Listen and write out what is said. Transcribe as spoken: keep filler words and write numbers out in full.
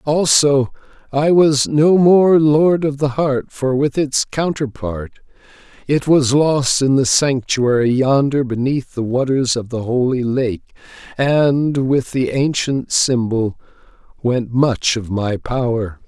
Also, I was no more Lord of the heart, for with its counterpart, it was lost in the sanctuary yonder beneath the waters of the holy lake, and with the ancient symbol went much of my power.